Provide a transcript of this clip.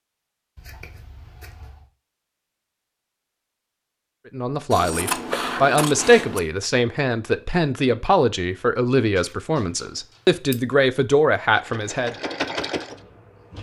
Written on the flyleaf by unmistakably the same hand that penned the apology for Olivia's performances. Lifted the grey fedora hat from his head